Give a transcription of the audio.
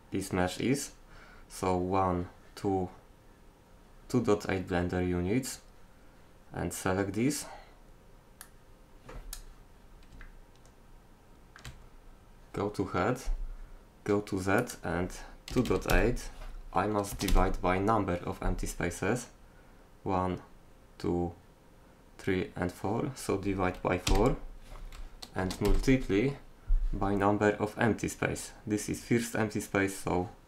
this mesh is. So 2.8 Blender units, and select this. Go to head, go to Z, and 2.8 I must divide by number of empty spaces. 1, 2, 3 and 4, so divide by 4 and multiply by number of empty space. This is first empty space, so